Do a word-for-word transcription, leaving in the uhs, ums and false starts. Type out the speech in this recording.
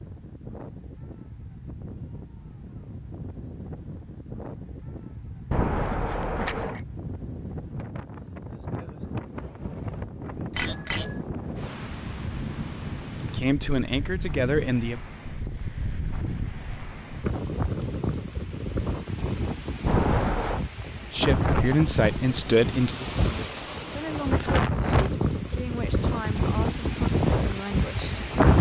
Came to an anchor together in the ship appeared in sight and stood into the sun. Then a long silence stood, during which time Arslan tried to find language.